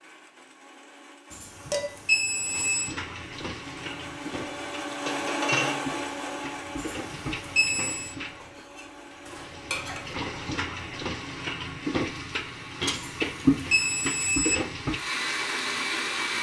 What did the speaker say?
(no speech)